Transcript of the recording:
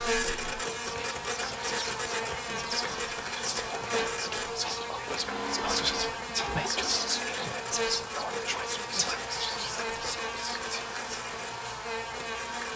(no speech)